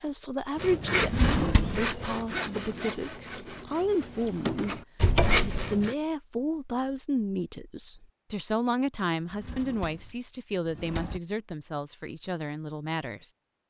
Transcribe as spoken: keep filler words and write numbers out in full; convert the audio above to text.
As for the average depth of this part of the Pacific, I'll inform you that it's a mere four thousand meters. After so long a time, husband and wife cease to feel that they must exert themselves for each other in little matters.